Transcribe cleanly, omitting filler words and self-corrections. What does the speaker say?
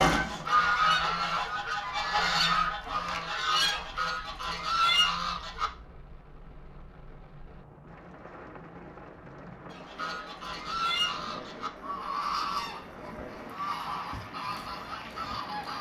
(no speech)